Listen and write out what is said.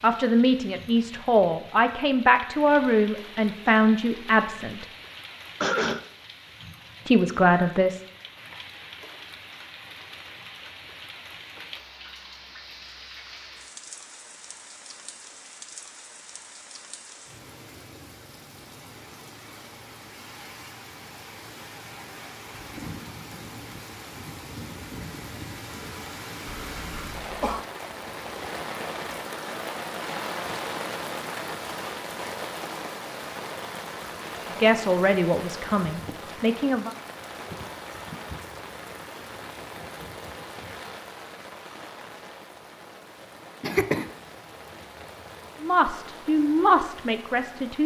After the meeting at East Hall, I came back to our room and found you absent. He was glad of this. Guess already what was coming. Making a You must make restitution.